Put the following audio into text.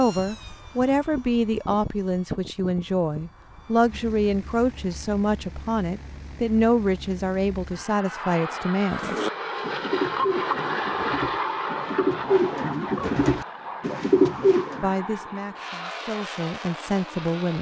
Moreover, whatever be the opulence which you enjoy, luxury encroaches so much upon it that no riches are able to satisfy its demands. By this maxim, social and sensible women